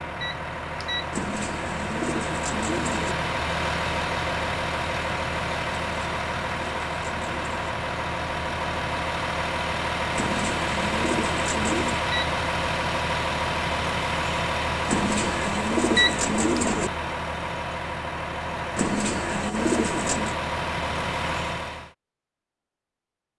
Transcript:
(no speech)